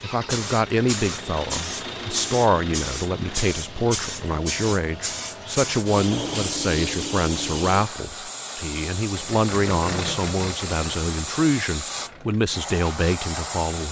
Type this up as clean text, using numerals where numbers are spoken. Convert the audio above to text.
If I could have got any big fella, a star, you know, to let me paint his portrait when I was your age, such a one, let us say, as your friend Sir Raffles, and he was blundering on with some words about his own intrusion when Mrs. Dale begged him to follow